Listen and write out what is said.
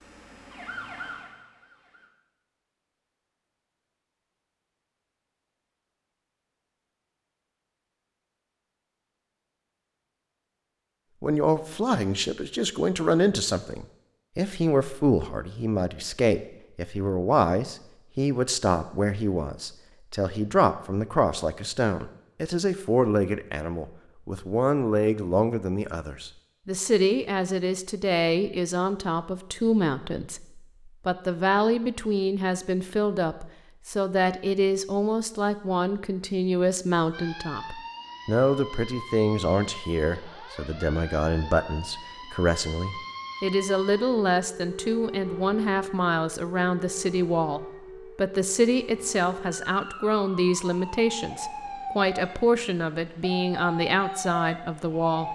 When your flying ship is just going to run into something. If he were foolhardy, he might escape. If he were wise, he would stop where he was, till he dropped from the cross like a stone. It is a four-legged animal, with one leg longer than the others. The city, as it is today, is on top of 2 mountains, but the valley between has been filled up, so that it is almost like one continuous mountain top. No, the pretty things aren't here, said the demigod in buttons, caressingly. It is a little less than 2½ miles around the city wall, but the city itself has outgrown these limitations, quite a portion of it being on the outside of the wall.